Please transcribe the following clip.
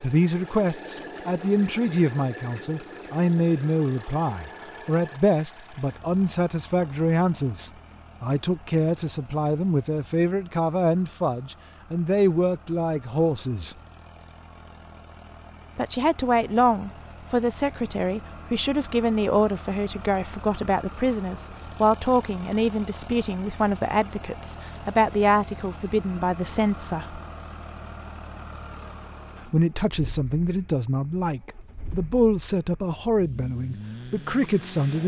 To these requests, at the entreaty of my counsel, I made no reply, or at best but unsatisfactory answers. I took care to supply them with their favourite kava and fudge, and they worked like horses. But she had to wait long, for the secretary, who should have given the order for her to go, forgot about the prisoners, while talking and even disputing with one of the advocates about the article forbidden by the censor. When it touches something that it does not like, the bull set up a horrid bellowing, the crickets sounded